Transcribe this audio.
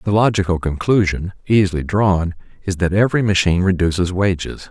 The logical conclusion, easily drawn, is that every machine reduces wages.